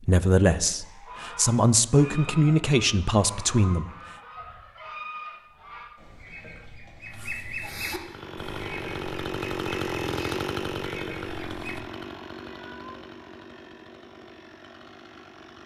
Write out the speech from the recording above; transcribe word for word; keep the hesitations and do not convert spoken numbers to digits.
Nevertheless, some unspoken communication passed between them.